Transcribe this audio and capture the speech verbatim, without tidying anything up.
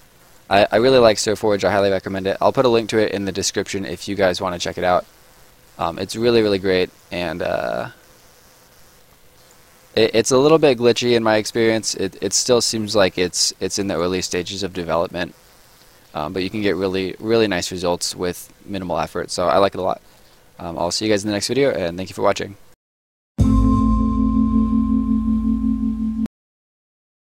I, I really like StoForge. I highly recommend it. I'll put a link to it in the description if you guys want to check it out. Um, it's really, really great, and uh, it, it's a little bit glitchy in my experience. It, it still seems like it's it's in the early stages of development, um, but you can get really, really nice results with minimal effort. So I like it a lot. Um, I'll see you guys in the next video, and thank you for watching.